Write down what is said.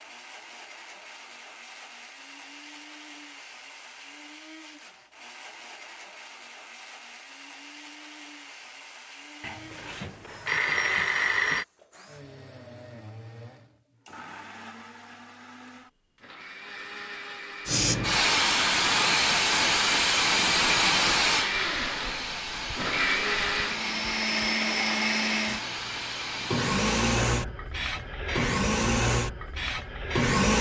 (no speech)